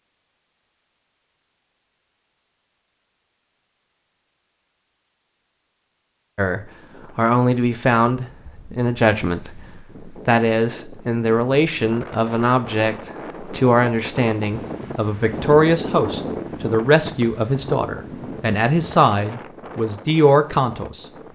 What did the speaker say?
Are only to be found in a judgment, that is, in the relation of an object to our understanding. Of a victorious host to the rescue of his daughter, and at his side was Dior Cantos,